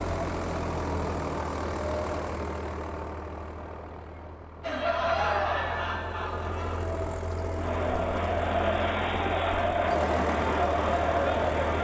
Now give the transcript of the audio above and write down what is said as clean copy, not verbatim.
(no speech)